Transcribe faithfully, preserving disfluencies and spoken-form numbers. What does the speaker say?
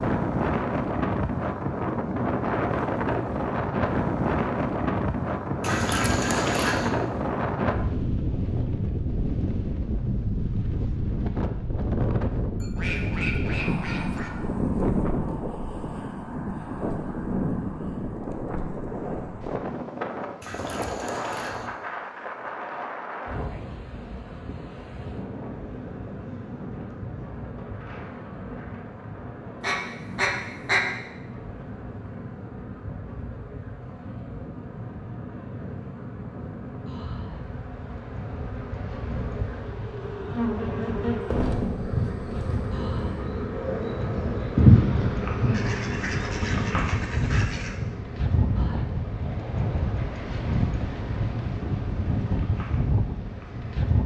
(no speech)